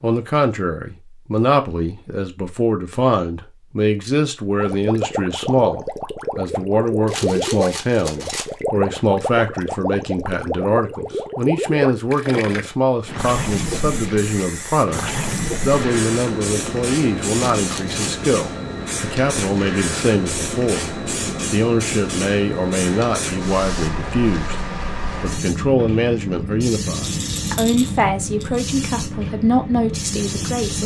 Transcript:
On the contrary, monopoly, as before defined, may exist where the industry is small, as the waterworks in a small town, or a small factory for making patented articles. When each man is working on the smallest possible subdivision of the product, doubling the number of employees will not increase in skill. The capital may be the same as before. The ownership may or may not be widely diffused, but the control and management are unified. Only Fares, the approaching couple, had not noticed either Grace